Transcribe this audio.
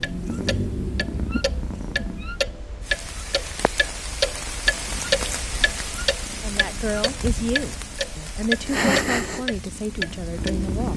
And that girl is you. And the two girls are funny to say to each other during the walk.